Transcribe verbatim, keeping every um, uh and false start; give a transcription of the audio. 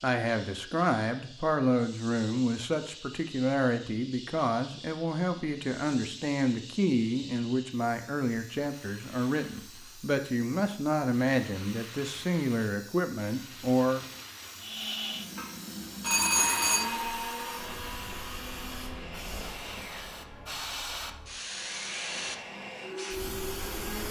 I have described Parload's room with such particularity because it will help you to understand the key in which my earlier chapters are written. But you must not imagine that this singular equipment, or